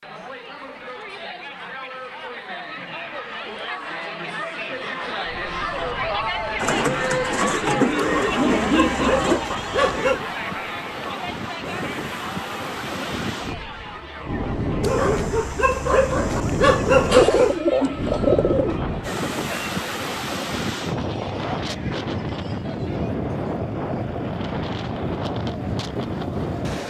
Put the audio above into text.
(no speech)